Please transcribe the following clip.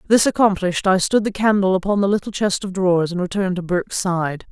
This accomplished, I stood the candle upon the little chest of drawers and returned to Burke's side.